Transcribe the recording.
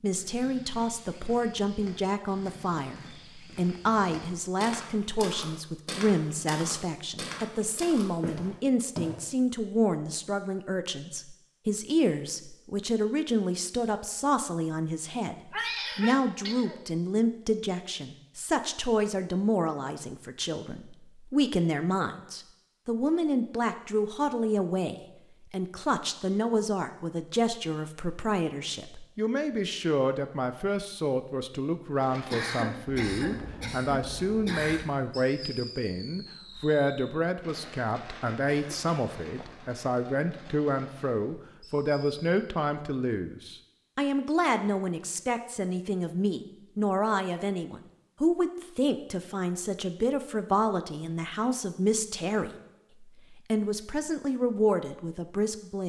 Miss Terry tossed the poor jumping jack on the fire and eyed his last contortions with grim satisfaction. At the same moment, an instinct seemed to warn the struggling urchins. His ears, which had originally stood up saucily on his head, now drooped in limp dejection. Such toys are demoralizing for children, weaken their minds. The woman in black drew haughtily away and clutched the Noah's Ark with a gesture of proprietorship. You may be sure that my first thought was to look round for some food, and I soon made my way to the bin where the bread was kept and ate some of it as I went to and fro, for there was no time to lose. I am glad no one expects anything of me, nor I of anyone. Who would think to find such a bit of frivolity in the house of Miss Terry? And was presently rewarded with a brisk blaze.